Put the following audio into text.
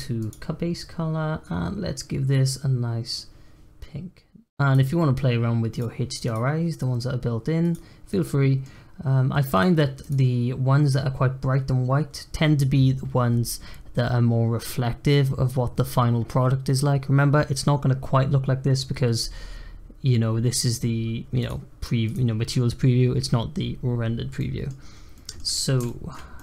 to base color, and let's give this a nice pink. And if you want to play around with your HDRIs, the ones that are built in, feel free. I find that the ones that are quite bright and white tend to be the ones that are more reflective of what the final product is like. Remember, it's not going to quite look like this because, you know, this is the materials preview. It's not the rendered preview. So